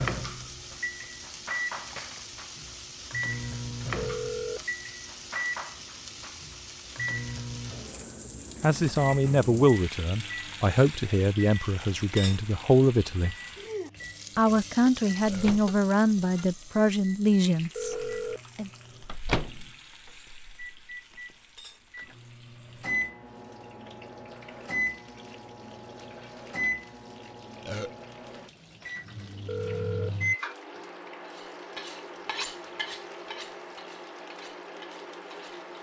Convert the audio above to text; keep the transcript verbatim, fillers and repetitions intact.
As this army never will return, I hope to hear the Emperor has regained the whole of Italy. Our country had been overrun by the Prussian legions.